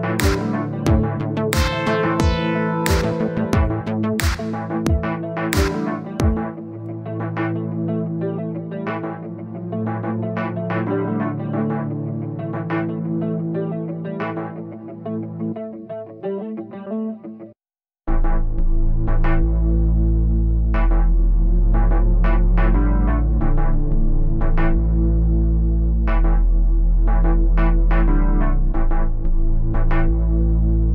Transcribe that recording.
(no speech)